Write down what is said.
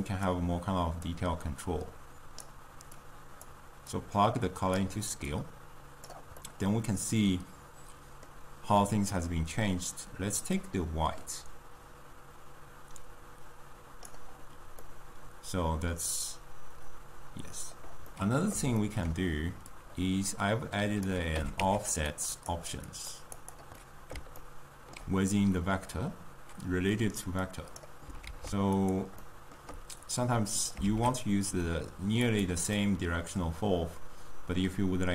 you can have more kind of detail control. So plug the color into scale. Then we can see how things has been changed. Let's take the white. So that's, yes. Another thing we can do is I've added an offsets options within the vector, related to vector. So sometimes you want to use the nearly the same directional fold, but if you would like